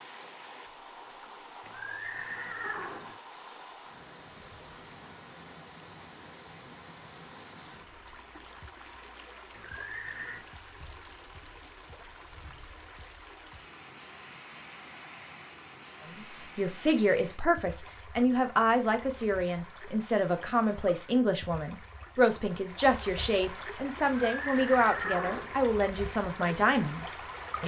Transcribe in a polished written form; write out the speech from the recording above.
Your figure is perfect, and you have eyes like a Syrian, instead of a commonplace Englishwoman. Rose pink is just your shade, and someday, when we go out together, I will lend you some of my diamonds."